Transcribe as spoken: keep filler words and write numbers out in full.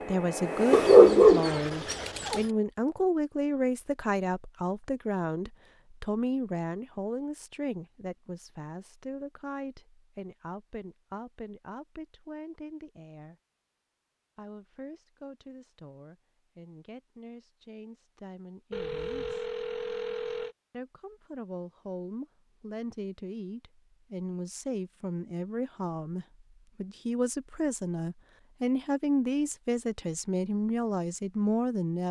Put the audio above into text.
There was a good wind blowing, and when Uncle Wiggily raised the kite up off the ground, Tommy ran holding the string that was fast to the kite, and up and up and up it went in the air. I will first go to the store and get Nurse Jane's diamond earrings. They're comfortable home, plenty to eat, and was safe from every harm. But he was a prisoner, and having these visitors made him realize it more than ever.